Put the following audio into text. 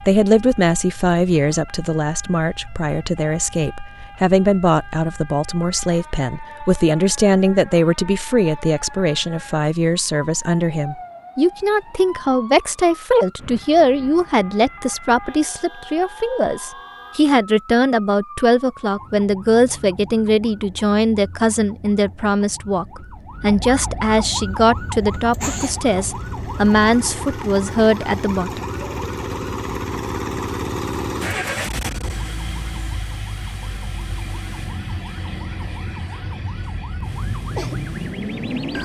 They had lived with Massey 5 years up to the last March prior to their escape, having been bought out of the Baltimore slave pen, with the understanding that they were to be free at the expiration of 5 years' service under him. You cannot think how vexed I felt to hear you had let this property slip through your fingers. He had returned about 12 o'clock when the girls were getting ready to join their cousin in their promised walk, and just as she got to the top of the stairs, a man's foot was heard at the bottom.